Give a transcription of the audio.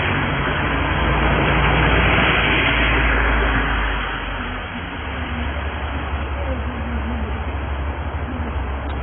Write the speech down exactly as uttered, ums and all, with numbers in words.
(no speech)